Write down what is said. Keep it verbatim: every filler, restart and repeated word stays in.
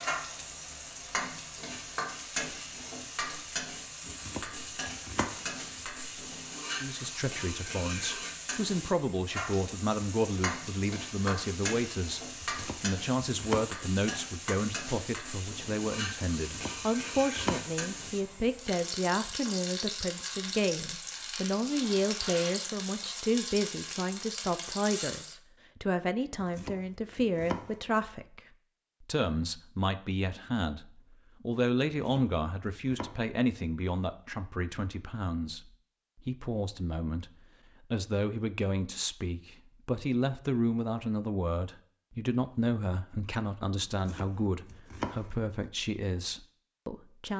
It was his treachery to Florence. It was improbable, she thought, that Madame Guadeloupe would leave it to the mercy of the waiters, and the chances were that the notes would go into the pocket for which they were intended. Unfortunately, he had picked out the afternoon of the Princeton game, when all the Yale players were much too busy trying to stop Tigers to have any time to interfere with traffic. Terms might be yet had, although Lady Ongar had refused to pay anything beyond that trumpery twenty pounds. He paused a moment, as though he were going to speak, but he left the room without another word. You do not know her, and cannot understand how good, how perfect she is.